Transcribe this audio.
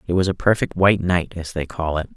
It was a perfect white night, as they call it.